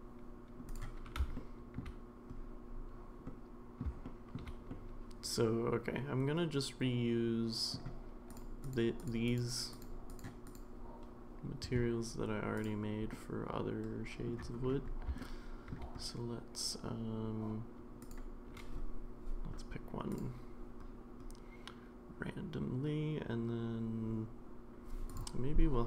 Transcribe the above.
So, okay, I'm gonna just reuse these materials that I already made for other shades of wood. So let's pick one randomly, and then maybe we'll